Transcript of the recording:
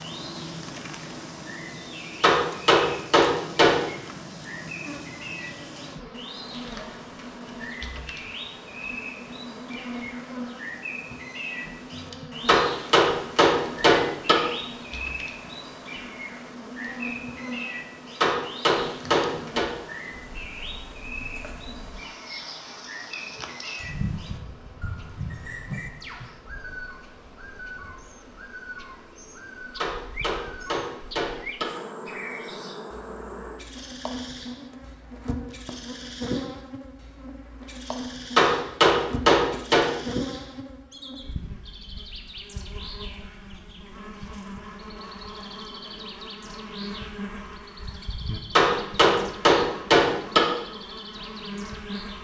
(no speech)